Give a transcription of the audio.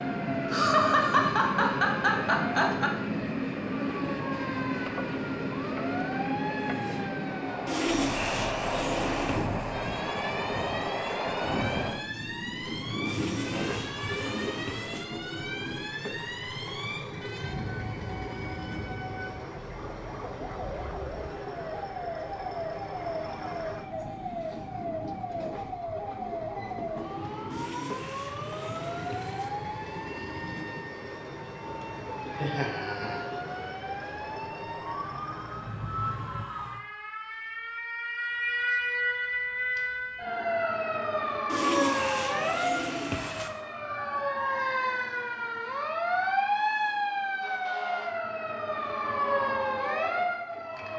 (no speech)